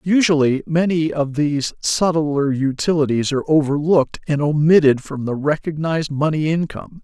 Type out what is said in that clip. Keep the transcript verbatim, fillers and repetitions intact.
Usually, many of these subtler utilities are overlooked and omitted from the recognized money income.